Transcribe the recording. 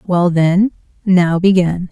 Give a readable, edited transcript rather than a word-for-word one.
Well then, now begin.